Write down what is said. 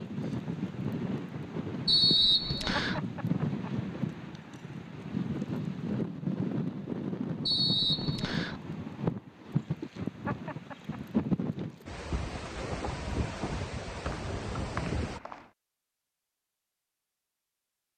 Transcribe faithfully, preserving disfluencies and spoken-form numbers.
(no speech)